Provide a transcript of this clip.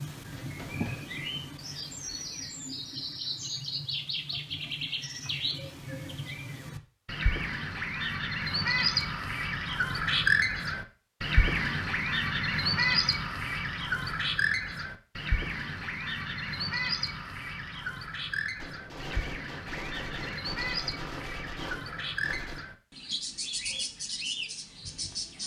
(no speech)